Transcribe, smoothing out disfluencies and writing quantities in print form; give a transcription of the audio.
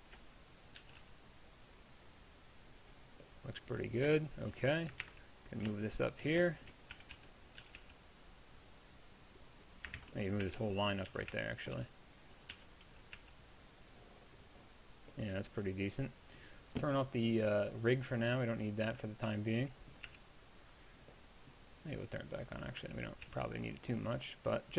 Looks pretty good. Okay. Can move this up here. Maybe move this whole line up right there, actually. Yeah, that's pretty decent. Let's turn off the rig for now. We don't need that for the time being. Maybe we'll turn it back on, actually. We don't probably need it too much, but